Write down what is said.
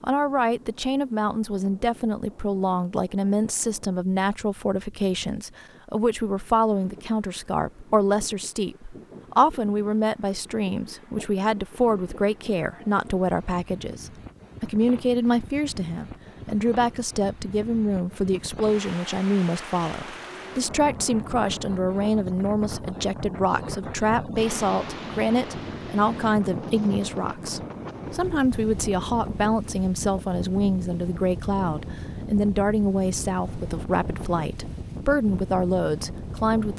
On our right, the chain of mountains was indefinitely prolonged like an immense system of natural fortifications, of which we were following the counterscarp, or lesser steep. Often we were met by streams, which we had to ford with great care, not to wet our packages. I communicated my fears to him, and drew back a step to give him room for the explosion which I knew must follow. This tract seemed crushed under a rain of enormous ejected rocks of trap, basalt, granite, and all kinds of igneous rocks. Sometimes we would see a hawk balancing himself on his wings under the gray cloud, and then darting away south with a rapid flight. Burdened with our loads, climbed with